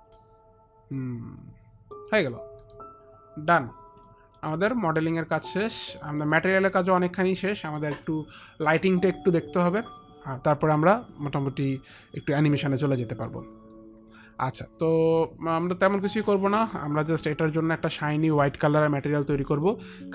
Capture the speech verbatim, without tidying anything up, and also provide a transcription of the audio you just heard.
হুম হয়ে গেল, ডান। আমাদের মডেলিংয়ের কাজ শেষ, আমাদের ম্যাটেরিয়ালের কাজও অনেকখানি শেষ। আমাদের একটু লাইটিংটা একটু দেখতে হবে, আর তারপরে আমরা মোটামুটি একটু অ্যানিমেশানে চলে যেতে পারবো। আচ্ছা, তো আমরা তেমন কিছুই করবো না, আমরা জাস্ট এটার জন্য একটা শাইনি হোয়াইট কালারের ম্যাটেরিয়াল তৈরি করব।